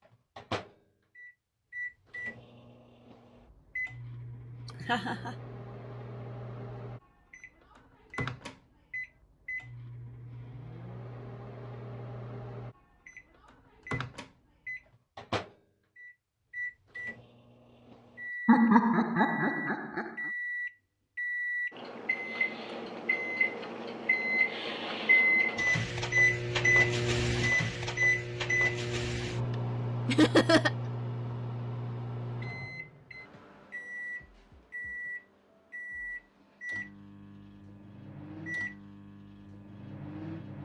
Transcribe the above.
(no speech)